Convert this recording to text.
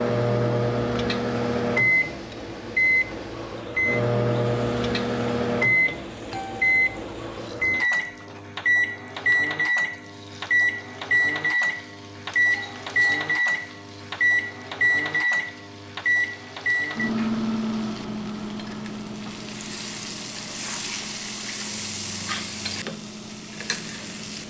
(no speech)